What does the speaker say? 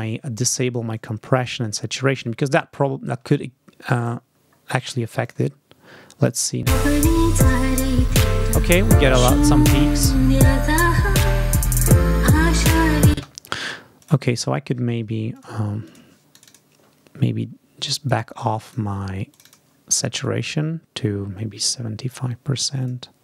disable my compression and saturation, because that could actually affect it. Let's see. Okay, we get some peaks. Okay, so I could maybe just back off my saturation to maybe 75%.